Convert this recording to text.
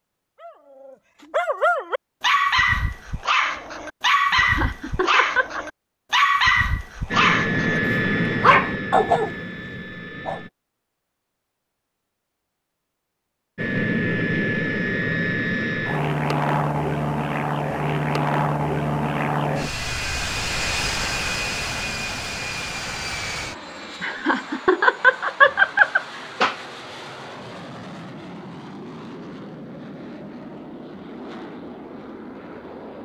(no speech)